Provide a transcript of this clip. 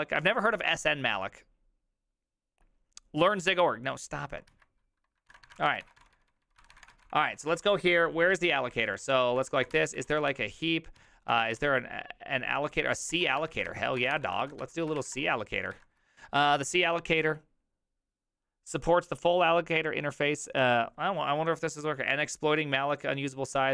I've never heard of SN Malik. Learn Zig.org. No, stop it. All right. All right, so let's go here. Where's the allocator? So let's go like this. Is there like a heap? Is there an allocator, a C allocator? Hell yeah, dog. Let's do a little C allocator. The C allocator supports the full allocator interface. I wonder if this is working. And exploiting Malik unusable size.